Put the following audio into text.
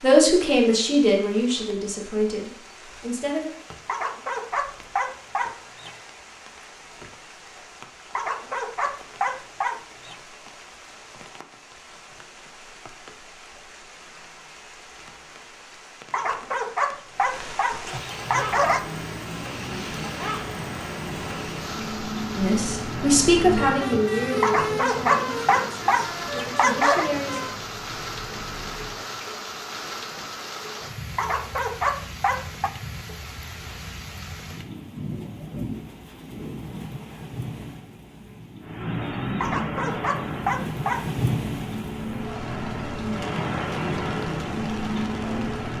Those who came as she did were usually disappointed. Instead of we speak of having been weary.